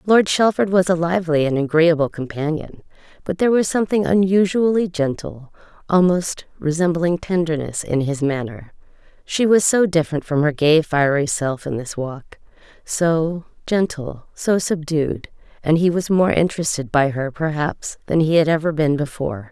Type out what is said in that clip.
Lord Shelford was a lively and agreeable companion, but there was something unusually gentle, almost resembling tenderness in his manner. She was so different from her gay, fiery self in this walk, so gentle, so subdued, and he was more interested by her, perhaps, than he had ever been before.